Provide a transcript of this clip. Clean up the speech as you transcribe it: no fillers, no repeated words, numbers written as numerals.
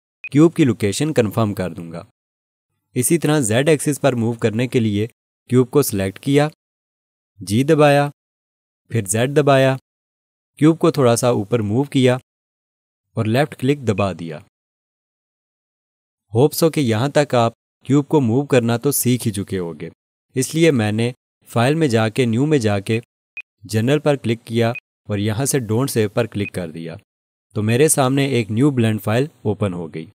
Cube की location confirm कर दूंगा। इसी तरह Z एक्सिस पर मूव करने के लिए क्यूब को सिलेक्ट किया, G दबाया, फिर Z दबाया, क्यूब को थोड़ा सा ऊपर मूव किया और लेफ्ट क्लिक दबा दिया। होप सो कि यहाँ तक आप क्यूब को मूव करना तो सीख ही चुके होंगे। इसलिए मैंने फाइल में जाके न्यू में जाके जनरल पर क्लिक किया और यहाँ से डोंट सेव पर क्लिक कर दिया, तो मेरे सामने एक न्यू ब्लेंड फाइल ओपन हो गई।